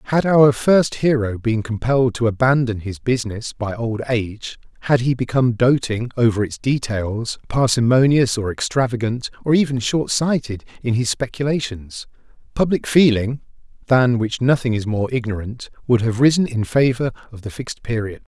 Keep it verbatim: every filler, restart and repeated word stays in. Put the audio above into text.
Had our first hero been compelled to abandon his business by old age, had he become doting over its details, parsimonious or extravagant, or even short-sighted in his speculations, public feeling, than which nothing is more ignorant, would have risen in favour of the Fixed Period.